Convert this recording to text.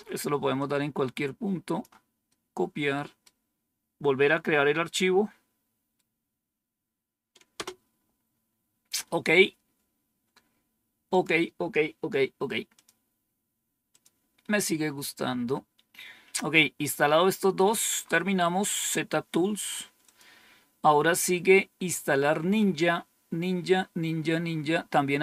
Esto lo podemos dar en cualquier punto, copiar, volver a crear el archivo. Ok. Me sigue gustando. Ok, instalado estos dos, terminamos Setup Tools. Ahora sigue instalar Ninja. También